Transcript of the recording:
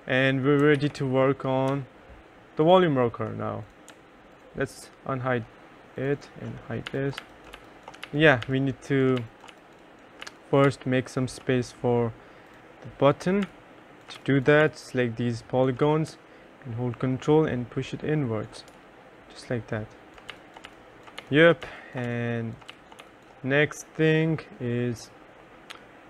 And we're ready to work on the volume rocker now. Let's unhide it and hide this. Yeah, we need to first make some space for the button. To do that, select these polygons and hold Control and push it inwards, just like that. Yep. And next thing is